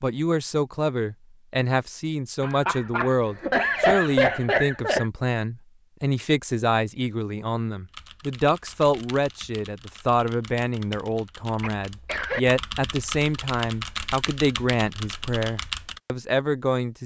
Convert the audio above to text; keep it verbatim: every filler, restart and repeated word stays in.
But you are so clever and have seen so much of the world. Surely you can think of some plan." And he fixed his eyes eagerly on them. The ducks felt wretched at the thought of abandoning their old comrade. Yet, at the same time, how could they grant his prayer? I was ever going to